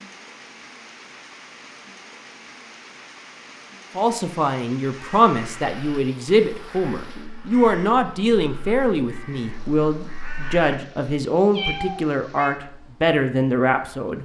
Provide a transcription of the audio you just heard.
falsifying your promise that you would exhibit Homer. You are not dealing fairly with me. Will judge of his own particular art better than the rhapsode.